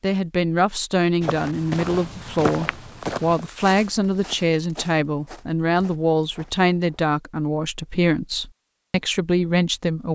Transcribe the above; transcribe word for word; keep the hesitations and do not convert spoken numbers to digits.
There had been rough stoning done in the middle of the floor, while the flags under the chairs and table and round the walls retained their dark unwashed appearance. Inexorably wrenched them away.